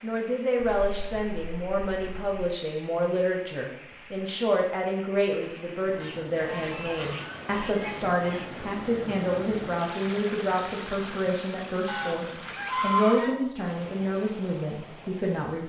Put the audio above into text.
Nor did they relish spending more money publishing more literature, in short, adding greatly to the burdens of their campaign. Atlas started, passed his hand over his brow to remove the drops of perspiration that burst forth, and rose in his turn with a nervous movement he could not repress.